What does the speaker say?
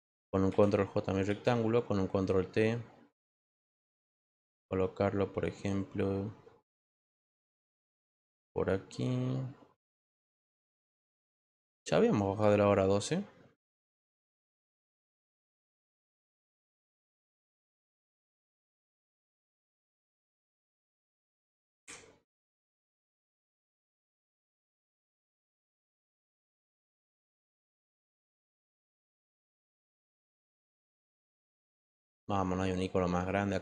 con un control J mi rectángulo, con un control T, colocarlo por ejemplo por aquí. Ya habíamos bajado de la hora 12. Vamos, no hay un icono más grande.